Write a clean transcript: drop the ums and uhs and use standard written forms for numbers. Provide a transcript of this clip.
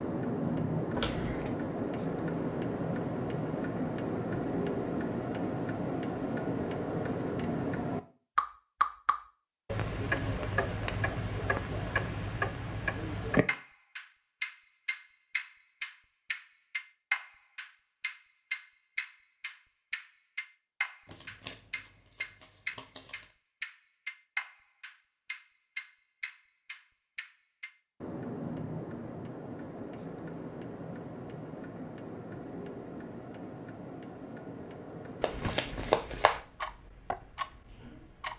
(no speech)